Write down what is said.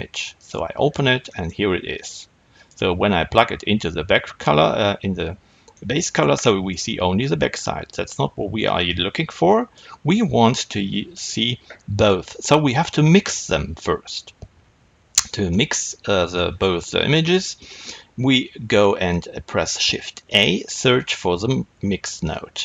image. So I open it, and here it is. So when I plug it into the back color, in the base color, so we see only the back side. That's not what we are looking for. We want to see both. So we have to mix them first. To mix both images, we go and press Shift A, search for the mix node.